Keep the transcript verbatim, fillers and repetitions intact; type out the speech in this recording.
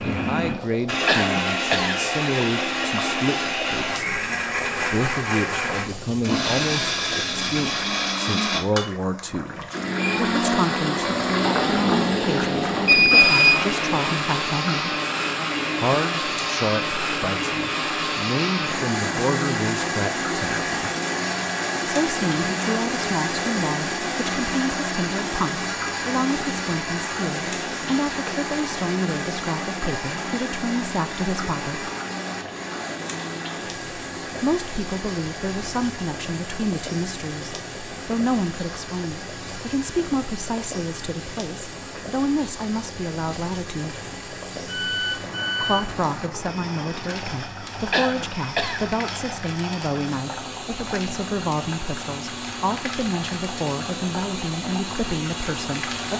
high-grade formations similar to slip plates, both of which are becoming almost extinct since world war two. The press conference featured key communications and took the title This Charlton Fight Got Him. Hard, Sharp, Fighting, named from the Border racetrack tagline. So saying, he drew out a small stone wallet, which contained his timbered pump, along with his flint and steel, and after carefully stowing away the scrap of paper, he returned the sack to his pocket. Most people believe there was some connection between the two mysteries, though no one could explain. I can speak more precisely as to the place, though in this I must be allowed latitude. Cloth rock of semi-military cut, the forage cap, the belt sustaining a bowie knife, with a brace of revolving pistols, all have been mentioned before as enveloping and equipping the person of